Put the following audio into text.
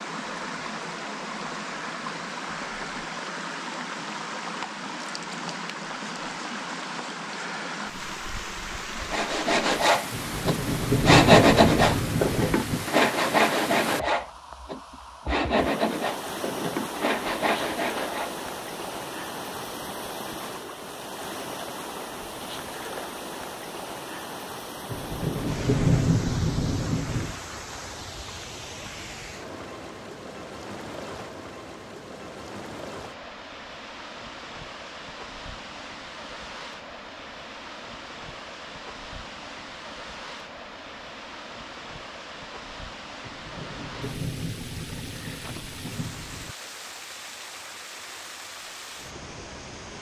(no speech)